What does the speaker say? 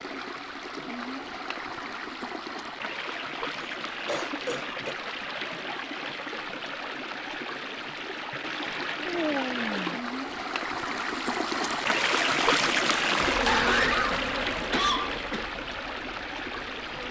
(no speech)